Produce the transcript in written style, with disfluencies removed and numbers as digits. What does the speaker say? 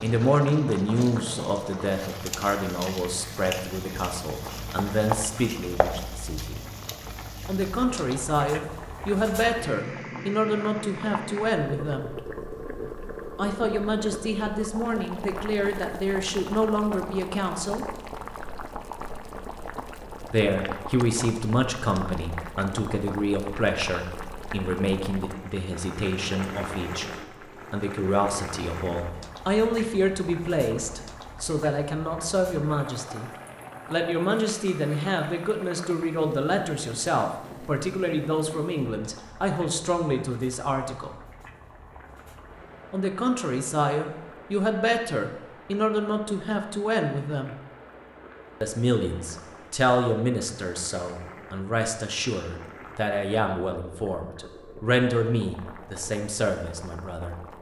In the morning, the news of the death of the cardinal was spread through the castle and then speedily reached the city. On the contrary, sire, you had better, in order not to have to end with them. I thought your majesty had this morning declared that there should no longer be a council. There, he received much company and took a degree of pleasure in remaking the hesitation of each and the curiosity of all. I only fear to be placed, so that I cannot serve your majesty. Let your majesty then have the goodness to read all the letters yourself, particularly those from England. I hold strongly to this article. On the contrary, sire, you had better, in order not to have to end with them. As millions, tell your ministers so, and rest assured that I am well informed. Render me the same service, my brother.